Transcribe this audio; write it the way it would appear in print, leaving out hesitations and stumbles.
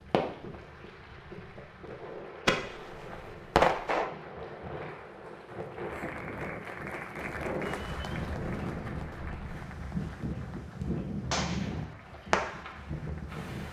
(no speech)